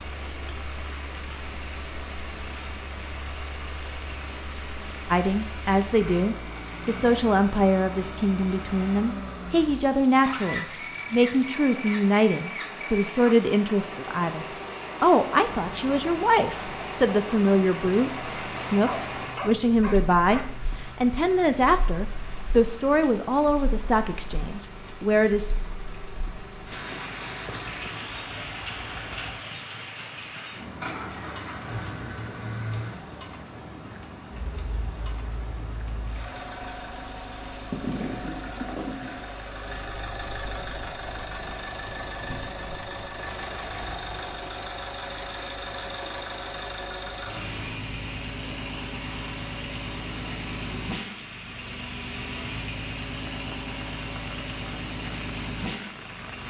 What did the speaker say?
Fighting, as they do, the social empire of this kingdom between them, hate each other naturally, making truce and uniting for the sordid interests of either. "Oh, I thought she was your wife," said the familiar brute, Snooks, wishing him goodbye, and 10 minutes after, the story was all over the stock exchange, where it is